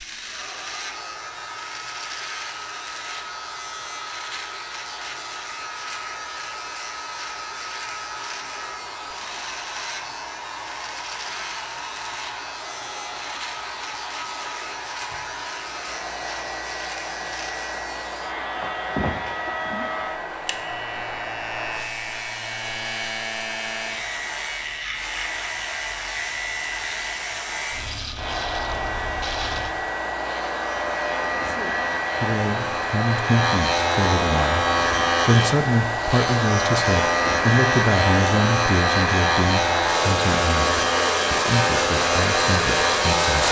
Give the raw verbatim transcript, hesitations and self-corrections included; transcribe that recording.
Hello, I'm thinking for a little while. Then suddenly Partly raised his head and looked about him as one who peers into a dim, empty night. Interested, I assented, and said,